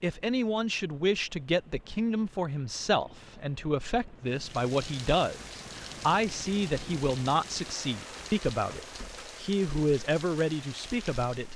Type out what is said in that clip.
If anyone should wish to get the kingdom for himself, and to effect this by what he does, I see that he will not succeed. Speak about it. He who is ever ready to speak about it